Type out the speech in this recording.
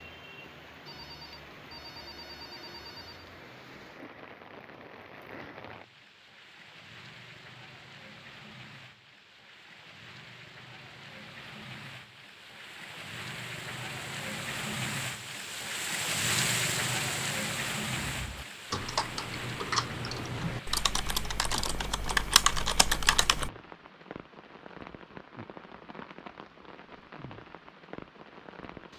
(no speech)